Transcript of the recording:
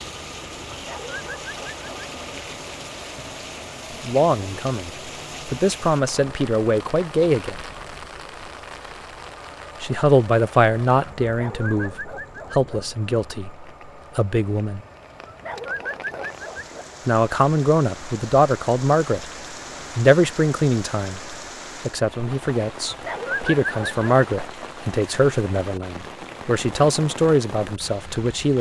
Long in coming, but this promise sent Peter away quite gay again. She huddled by the fire, not daring to move, helpless and guilty, a big woman. Now a common grown-up with a daughter called Margaret, and every spring cleaning time, except when he forgets, Peter comes for Margaret and takes her to the Neverland, where she tells him stories about himself to which he